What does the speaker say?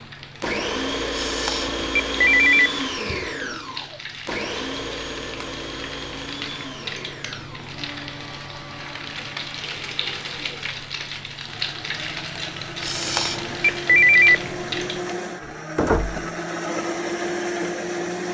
(no speech)